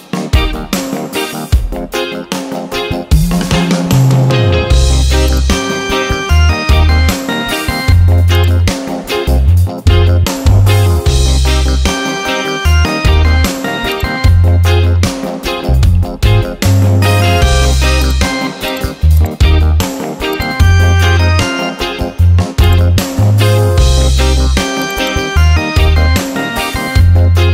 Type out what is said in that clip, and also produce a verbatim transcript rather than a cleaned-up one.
(no speech)